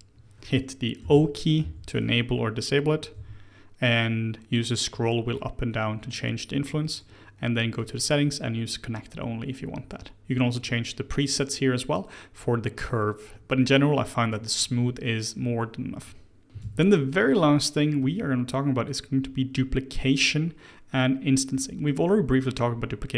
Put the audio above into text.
hit the O key to enable or disable it, and use the scroll wheel up and down to change the influence, and then go to the settings and use connected only if you want that. You can also change the presets here as well for the curve, but in general I find that the smooth is more than enough. Then the very last thing we are going to talk about is going to be duplication and instancing. We've already briefly talked about duplication